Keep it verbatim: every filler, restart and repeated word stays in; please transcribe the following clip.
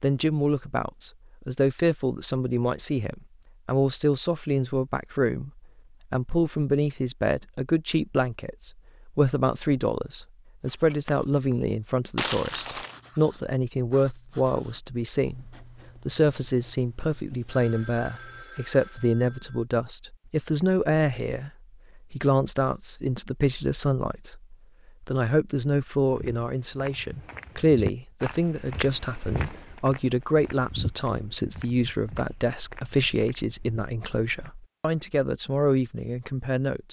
Then Jim will look about, as though fearful that somebody might see him, and will steal softly into a back room, and pull from beneath his bed a good cheap blanket, worth about three dollars, and spread it out lovingly in front of the tourist. Not that anything worthwhile was to be seen. The surfaces seemed perfectly plain and bare, except for the inevitable dust. If there's no air here, he glanced out into the pitiless sunlight, then I hope there's no flaw in our insulation. Clearly, the thing that had just happened argued a great lapse of time since the user of that desk officiated in that enclosure. Dine together tomorrow evening and compare notes.